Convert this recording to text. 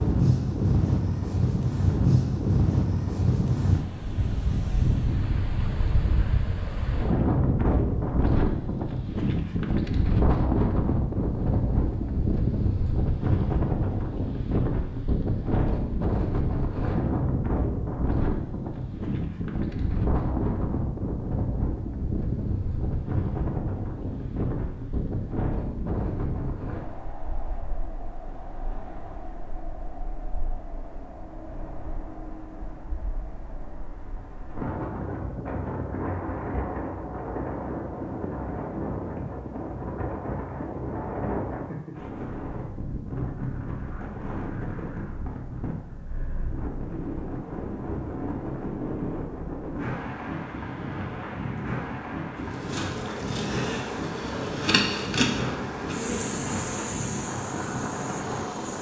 (no speech)